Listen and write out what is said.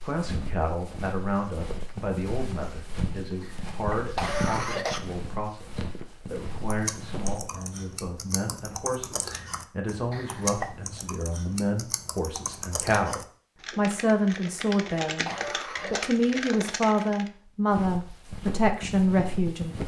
Classic cattle at a roundup by the old method is a hard and complicated process that requires a small army of both men and horses, and is always rough and severe on the men, horses, and cattle. My servant and sword-bearer, but to me he was father, mother, protection, refuge, and